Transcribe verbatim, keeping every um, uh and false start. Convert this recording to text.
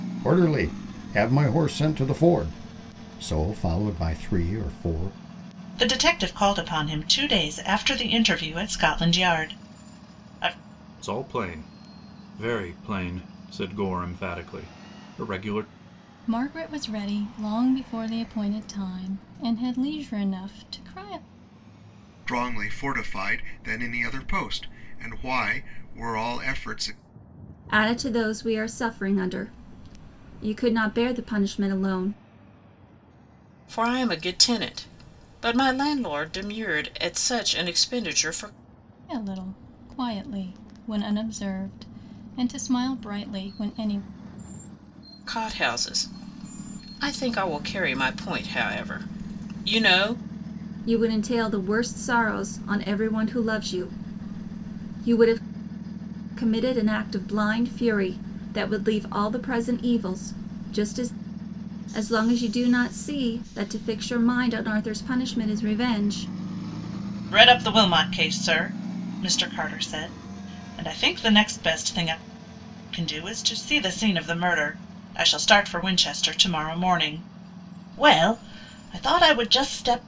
"Orderly, have my horse sent to the ford." So, followed by three or four, the detective called upon him two days after the interview at Scotland Yard. I've... "It's all plain. Very plain," said Gore emphatically. "A regular..." Margaret was ready long before the appointed time, and had leisure enough to cry up. "Strongly fortified than any other post, and why were all efforts..." "Added to those we are suffering under. You could not bear the punishment alone." "For I am a good tenant, but my landlord demurred at such an expenditure for..." A little, quietly, when unobserved, and to smile brightly when any... "Cot houses. I think I will carry my point, however. You know..." "You would entail the worst sorrows on everyone who loves you. You would have committed an act of blind fury that would leave all the present evils, just as... as long as you do not see that to fix your mind on Arthur's punishment is revenge." "Read up the Wilmot case, sir," Mister Carter said, "and I think the next best thing I can do is to see the scene of the murder. I shall start for Winchester tomorrow morning." "Well, I thought I would just step